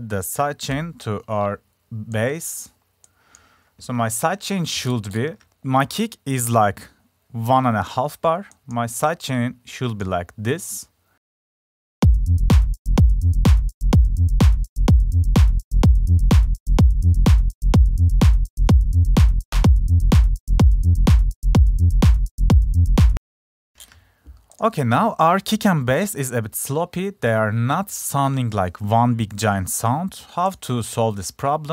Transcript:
the sidechain to our base. So my sidechain should be, my kick is like 1.5 bar. My sidechain should be like this. Okay, now our kick and bass is a bit sloppy. They are not sounding like one big giant sound. How to solve this problem?